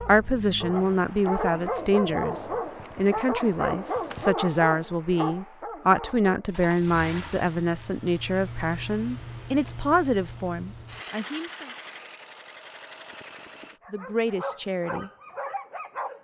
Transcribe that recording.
Our position will not be without its dangers. In a country life, such as ours will be, ought we not to bear in mind the evanescent nature of passion? In its positive form, ahimsa, the greatest charity.